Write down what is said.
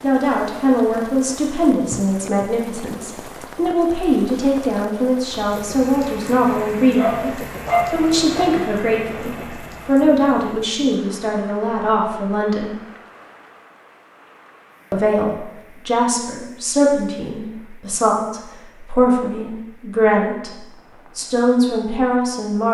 No doubt Kenilworth was stupendous in its magnificence, and it will pay you to take down from its shelves Sir Walter's novel and read it. But we should think of her gratefully, for no doubt it was she who started the lad off for London. Veil, jasper, serpentine, basalt, porphyry, granite, stones from Paros and